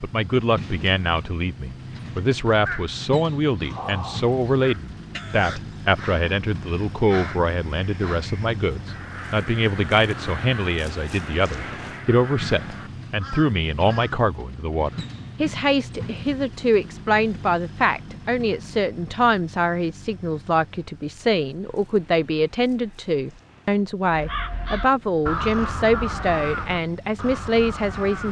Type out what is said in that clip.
But my good luck began now to leave me, for this raft was so unwieldy and so overladen that, after I had entered the little cove where I had landed the rest of my goods, not being able to guide it so handily as I did the other, it overset and threw me and all my cargo into the water. His haste hitherto explained by the fact only at certain times are his signals likely to be seen, or could they be attended to, Jones away. Above all, gems so bestowed, and, as Miss Lees has reason